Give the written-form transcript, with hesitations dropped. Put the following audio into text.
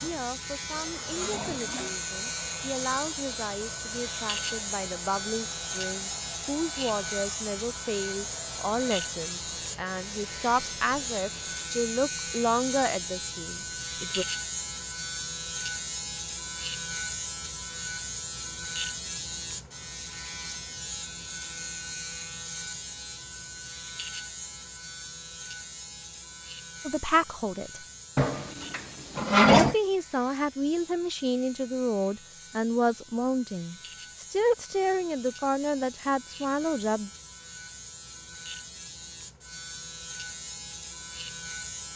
Here, for some indefinite reason, he allows his eyes to be attracted by the bubbling spring whose waters never fail or lessen, and he stops as if to look longer at the scene. It would the pack hold it. Everything he saw had wheeled the machine into the road and was mounting, still staring at the corner that had swallowed up